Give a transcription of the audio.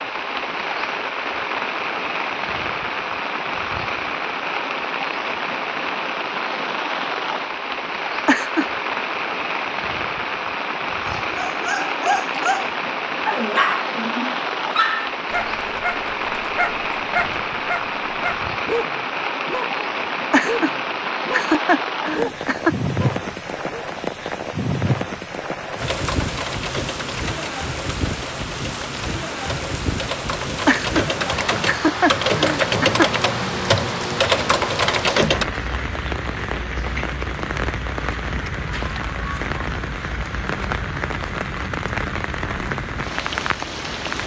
(no speech)